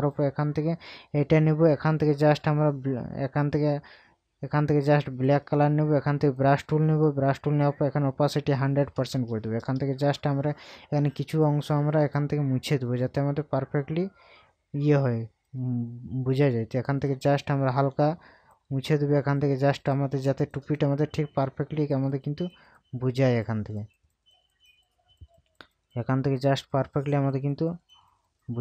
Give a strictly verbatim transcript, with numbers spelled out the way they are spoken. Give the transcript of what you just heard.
তারপর এখান থেকে এটা নেব, এখান থেকে জাস্ট আমরা এখান থেকে এখান থেকে জাস্ট ব্ল্যাক কালার নেব, এখান থেকে ব্রাশ টুল নেব, ব্রাশ টুল নেওয়ার পর এখানে অপাসিটি হান্ড্রেড পার্সেন্ট করে দেবো। এখান থেকে জাস্ট আমরা এখানে কিছু অংশ আমরা এখান থেকে মুছে দেবো যাতে আমাদের পারফেক্টলি ইয়ে হয়, বোঝা যায়। তো এখান থেকে জাস্ট আমরা হালকা মুছে দেবো, এখান থেকে জাস্ট আমাদের যাতে টুপিটা আমাদের ঠিক পারফেক্টলি আমাদের কিন্তু বোঝায়। এখান থেকে এখান থেকে জাস্ট পারফেক্টলি আমাদের কিন্তু